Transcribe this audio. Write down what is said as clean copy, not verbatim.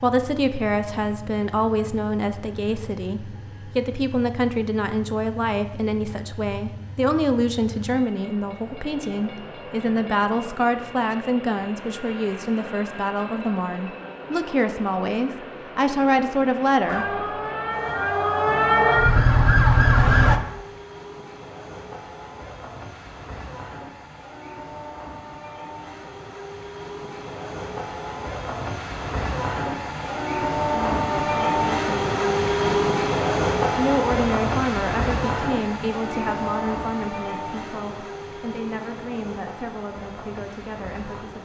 While the city of Paris has been always known as the gay city, yet the people in the country did not enjoy life in any such way. The only allusion to Germany in the whole painting is in the battle-scarred flags and guns which were used in the first battle of the Marne. Look here, Smallways, I shall write a sort of letter. No ordinary farmer ever became able to have modern farm implements himself, and they never dreamed that several of them could go together and participate